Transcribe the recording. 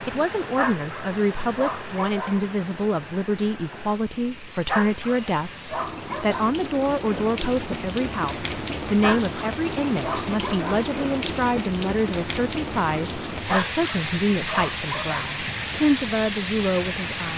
It was an ordinance of the Republic, one and indivisible, of liberty, equality, fraternity, or death, that on the door or doorpost of every house the name of every inmate must be legibly inscribed in letters of a certain size at a certain convenient height from the ground. Kent divided the rouleau with his eye.